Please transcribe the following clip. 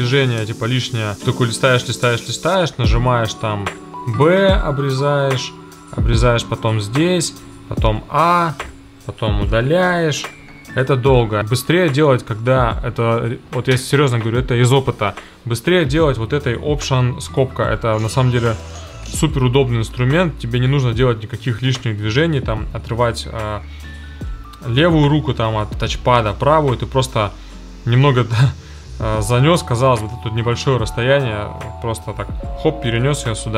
движение, типа лишнее. Такой листаешь, нажимаешь там Б, обрезаешь потом здесь, потом А, потом удаляешь. Это долго. Быстрее делать, когда это, вот я серьезно говорю, это из опыта. Быстрее делать вот этой Option скобка. Это на самом деле супер удобный инструмент. Тебе не нужно делать никаких лишних движений, там отрывать левую руку там от тачпада, правую. Ты просто немного занес, казалось бы, тут небольшое расстояние, просто так хоп, перенес ее сюда.